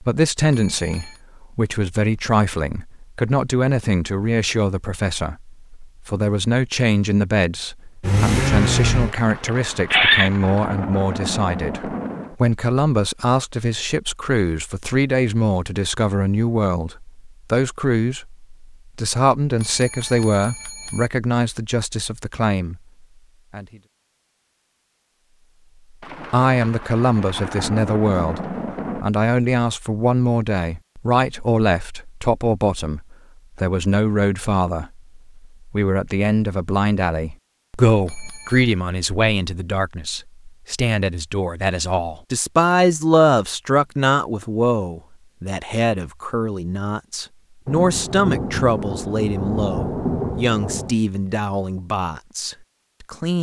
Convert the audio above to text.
But this tendency, which was very trifling, could not do anything to reassure the professor, for there was no change in the beds, and the transitional characteristics became more and more decided. When Columbus asked of his ship's crews for 3 days more to discover a new world, those crews, disheartened and sick as they were, recognized the justice of the claim, and he I am the Columbus of this nether world, and I only ask for 1 more day. Right or left, top or bottom, there was no road farther. We were at the end of a blind alley. Go, greet him on his way into the darkness. Stand at his door, that is all. Despised love struck not with woe, that head of curly knots, nor stomach troubles laid him low, young Stephen Dowling Bots. Clean